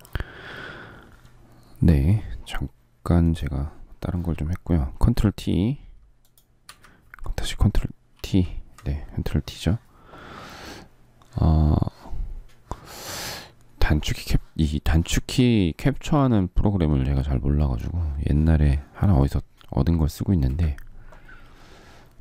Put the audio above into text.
네, 잠깐 제가 다른 걸 좀 했고요. 컨트롤 T, 다시 컨트롤 T, 네, 컨트롤 T죠. 단축키 캡처하는 프로그램을 제가 잘 몰라가지고 옛날에 하나 어디서 얻은 걸 쓰고 있는데